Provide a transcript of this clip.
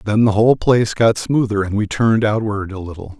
Then the whole place got smoother and we turned outward a little.